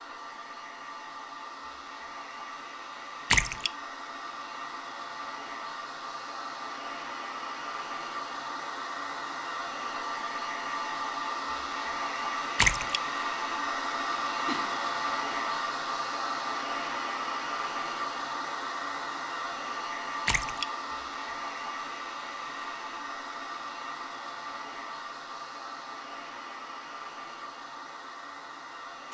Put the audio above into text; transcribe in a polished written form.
(no speech)